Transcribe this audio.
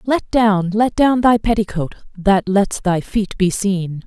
Let down thy petticoat, that lets thy feet be seen.